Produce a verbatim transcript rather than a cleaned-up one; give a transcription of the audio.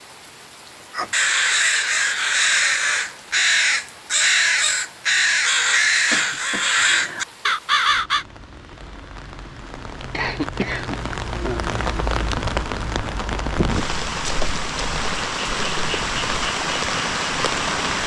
(no speech)